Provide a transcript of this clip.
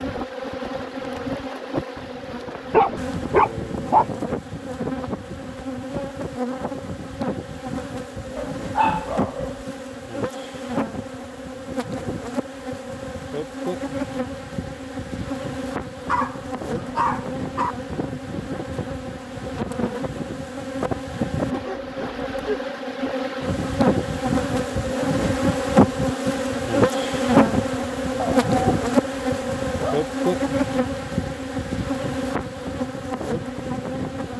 (no speech)